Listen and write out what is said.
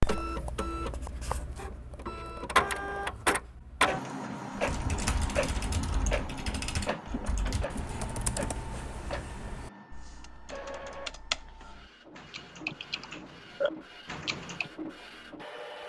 (no speech)